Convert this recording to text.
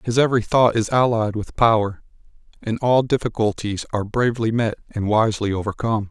His every thought is allied with power. In all difficulties are bravely met and wisely overcome.